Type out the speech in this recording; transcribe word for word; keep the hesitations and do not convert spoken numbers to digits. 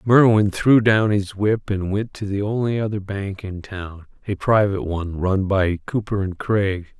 Merwin threw down his whip and went to the only other bank in town, a private one run by Cooper and Craig.